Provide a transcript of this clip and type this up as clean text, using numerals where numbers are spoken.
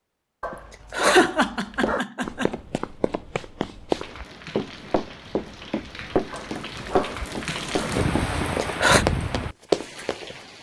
(no speech)